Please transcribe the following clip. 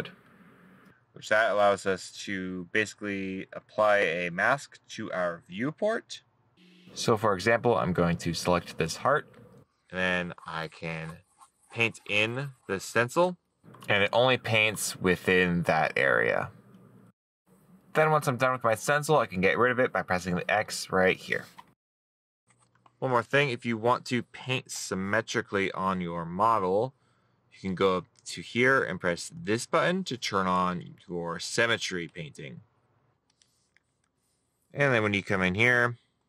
which that allows us to basically apply a mask to our viewport. So for example, I'm going to select this heart, and then I can paint in the stencil, and it only paints within that area. Then once I'm done with my stencil, I can get rid of it by pressing the X right here. One more thing, if you want to paint symmetrically on your model, you can go up to here and press this button to turn on your symmetry painting. And then when you come in here,